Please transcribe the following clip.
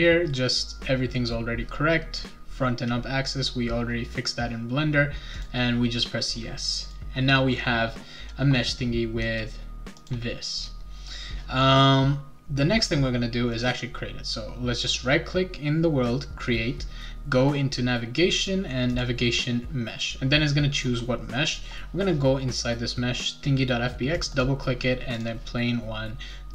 Here, just everything's already correct. Front and up axis, we already fixed that in Blender, and we just press yes. And now we have a mesh thingy with this. The next thing we're going to do is actually create it. So let's just right click in the world, create, go into navigation and navigation mesh, and then it's going to choose what mesh. We're going to go inside this mesh thingy.fbx, double click it, and then plane 1